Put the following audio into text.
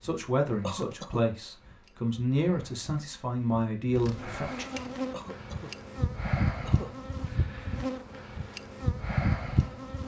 Such weather in such a place comes nearer to satisfying my ideal of perfection.